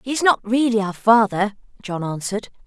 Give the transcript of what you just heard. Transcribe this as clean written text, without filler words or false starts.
"He's not really our father," John answered.